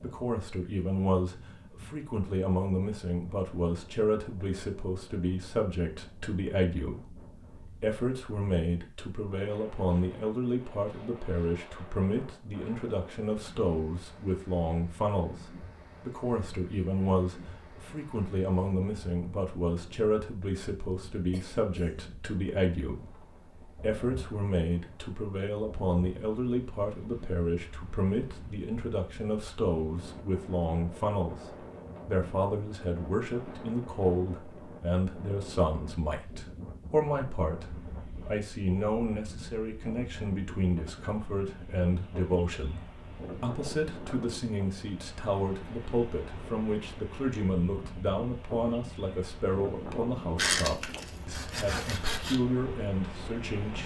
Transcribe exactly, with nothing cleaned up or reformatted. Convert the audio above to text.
The chorister even was frequently among the missing, but was charitably supposed to be subject to the ague. Efforts were made to prevail upon the elderly part of the parish to permit the introduction of stoves with long funnels. The chorister even was frequently among the missing, but was charitably supposed to be subject to the ague. Efforts were made to prevail upon the elderly part of the parish to permit the introduction of stoves with long funnels. Their fathers had worshipped in the cold, and their sons might. For my part, I see no necessary connection between discomfort and devotion. Opposite to the singing seats towered the pulpit, from which the clergyman looked down upon us like a sparrow upon the housetop, had a peculiar and searching